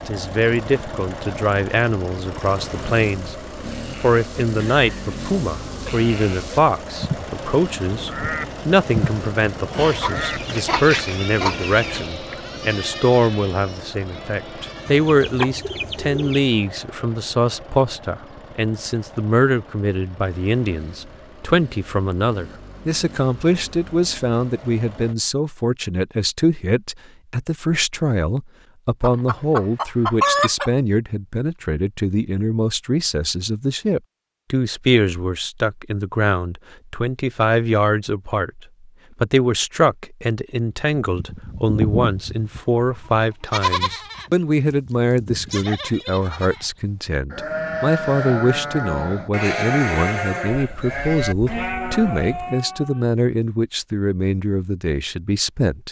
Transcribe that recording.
It is very difficult to drive animals across the plains, for if in the night a puma, or even a fox, approaches, nothing can prevent the horses dispersing in every direction, and a storm will have the same effect. They were at least 10 leagues from the Sosposta, and since the murder committed by the Indians, 20 from another. This accomplished, it was found that we had been so fortunate as to hit, at the first trial, upon the hole through which the Spaniard had penetrated to the innermost recesses of the ship. 2 spears were stuck in the ground 25 yards apart, but they were struck and entangled only once in 4 or 5 times. When we had admired the schooner to our heart's content, my father wished to know whether anyone had any proposal to make as to the manner in which the remainder of the day should be spent.